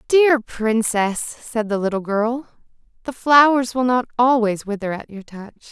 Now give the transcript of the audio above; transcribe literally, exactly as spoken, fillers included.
"Dear princess," said the little girl, "the flowers will not always wither at your touch.